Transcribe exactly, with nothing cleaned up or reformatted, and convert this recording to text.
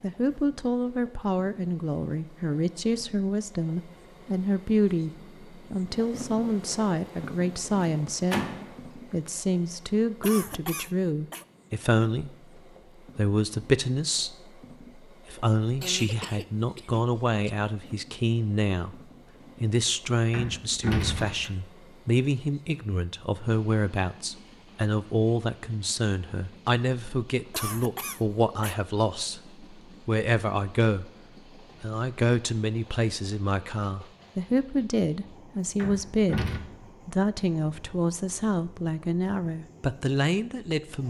who will tell of her power and glory, her riches, her wisdom, and her beauty, until Solomon sighed a great sigh and said, "It seems too good to be true." If only there was the bitterness, if only she had not gone away out of his ken now, in this strange, mysterious fashion, leaving him ignorant of her whereabouts and of all that concerned her. I never forget to look for what I have lost, wherever I go, and I go to many places in my car. The Hebrew did as he was bid, darting off towards the south like an arrow. But the lane that led from